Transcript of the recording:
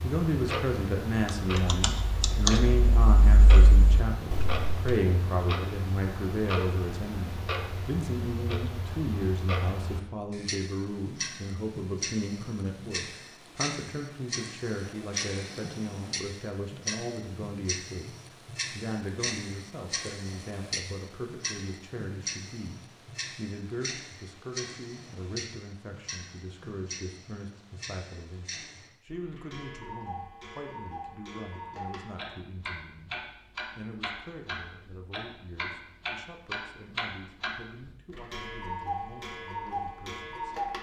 Gobi was present at Mass in the morning and remained on afterwards in the chapel, praying probably that he might prevail over his enemy. Vincent even lived 2 years in the house of Father de Beru in the hope of obtaining permanent work. Confraternities of charity like that at Châtillon were established on all the Gondi estates. Jeanne de Gondi herself set an example of what a perfect lady of charity should be. Neither dirt, discourtesy, or risk of infection to discourage this earnest disciple of Vincent. She was a good-natured woman, quite ready to do right when it was not too inconvenient. And it was clear to her that of late years, the Shuckburghs and Abbys had been too often given to most unworthy persons.